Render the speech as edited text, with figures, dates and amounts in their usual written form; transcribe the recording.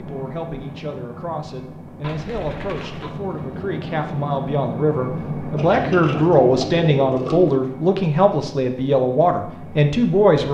People were helping each other across it, and as Hale approached the ford of a creek half a mile beyond the river, a black-haired girl was standing on a boulder looking helplessly at the yellow water, and two boys were